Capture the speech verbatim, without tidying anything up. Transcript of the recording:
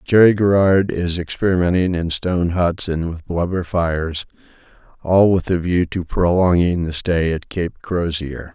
Jerry Garrard is experimenting in stone huts and with blubber fires, all with a view to prolonging the stay at Cape Crozier.